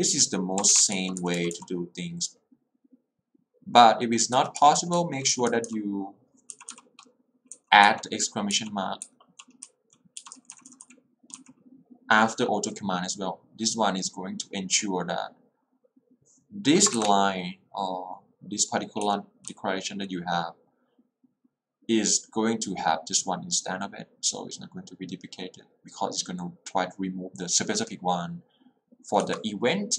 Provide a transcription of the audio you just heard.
This is the most sane way to do things. But if it's not possible, make sure that you add the exclamation mark after auto command as well. This one is going to ensure that this line or this particular declaration that you have is going to have just one instance of it, so it's not going to be duplicated, because it's going to try to remove the specific one for the event